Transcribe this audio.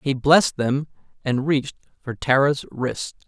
He blessed them and reached for Tara's wrist.